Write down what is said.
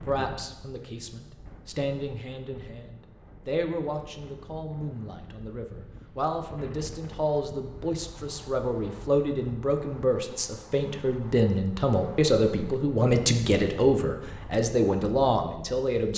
Perhaps from the casement, standing hand in hand, they were watching the calm moonlight on the river, while from the distant halls the boisterous revelry floated in broken bursts of faint-heard din and tumult. Various other people who wanted to get it over as they went along until they had